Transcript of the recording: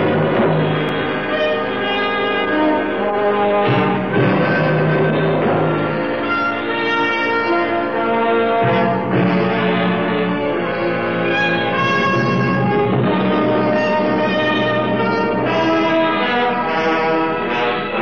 (no speech)